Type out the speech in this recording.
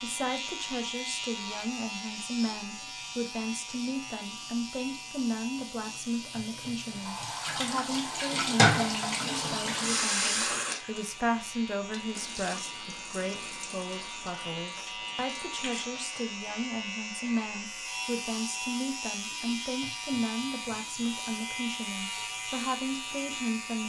Beside the treasure stood a young and handsome man, who advanced to meet them, and thanked the nun, the blacksmith, and the countryman for having freed him from the spell he was under. It was fastened over his breast with great gold buckles. Beside the treasure stood a young and handsome man, who advanced to meet them, and thanked the nun, the blacksmith, and the countryman for having freed him from